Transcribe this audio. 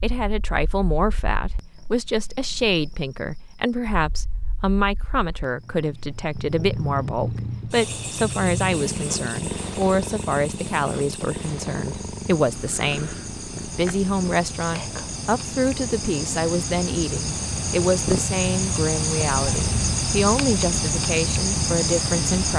It had a trifle more fat, was just a shade pinker, and perhaps a micrometer could have detected a bit more bulk, but so far as I was concerned, or so far as the calories were concerned, it was the same. Busy home restaurant, up through to the piece I was then eating, it was the same grim reality. The only justification for a difference in price